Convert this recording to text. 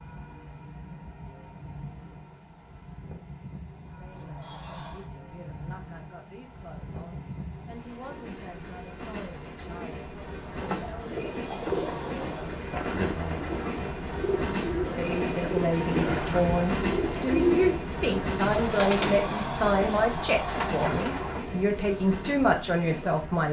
It's a bit of luck I've got these clothes on. And he was in fact rather sorry for the child. There's a lady, Mrs. Bourne. Do you think I'm going to let you sign my checks for me? You're taking too much on yourself, my